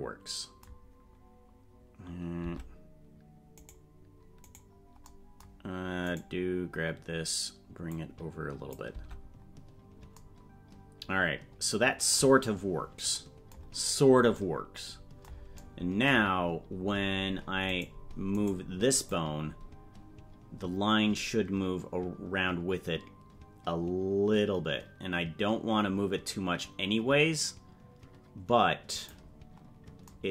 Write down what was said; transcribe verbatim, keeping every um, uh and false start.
works. Mm. Uh, do grab this, bring it over a little bit. Alright, so that sort of works. Sort of works. And now, when I move this bone, the line should move around with it a little bit. And I don't want to move it too much anyways, but